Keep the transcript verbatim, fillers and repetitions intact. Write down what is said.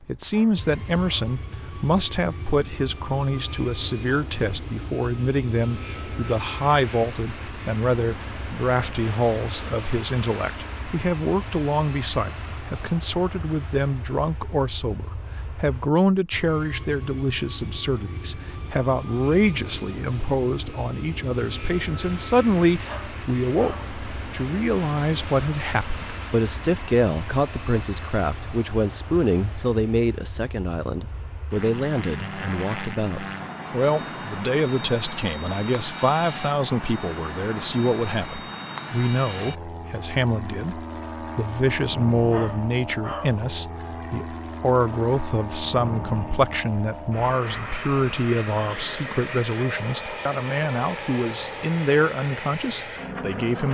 It seems that Emerson must have put his cronies to a severe test before admitting them to the high-vaulted and rather draughty halls of his intellect. We have worked along beside them, have consorted with them drunk or sober, have grown to cherish their delicious absurdities, have outrageously imposed on each other's patience, and suddenly we awoke to realize what had happened. But a stiff gale caught the prince's craft, which went spooning till they made a second island, where they landed and walked about. Well, the day of the test came, and I guess five thousand people were there to see what would happen. We know, as Hamlet did, the vicious mole of nature in us, the o'ergrowth of some complexion that mars the purity of our secret resolutions. Got a man out who was in there unconscious. They gave him